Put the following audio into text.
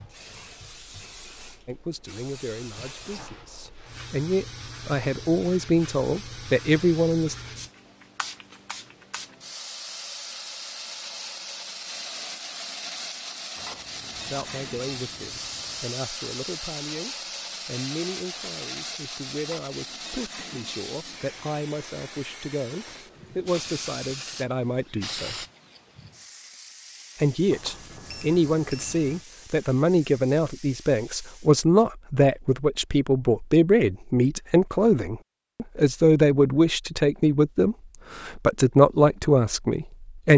Bank was doing a very large business, and yet I had always been told that everyone in this felt my going with them, and after a little parleying and many inquiries as to whether I was perfectly sure that I myself wished to go, it was decided that I might do so. And yet anyone could see that the money given out at these banks was not that with which people bought their bread, meat, and clothing, as though they would wish to take me with them, but did not like to ask me.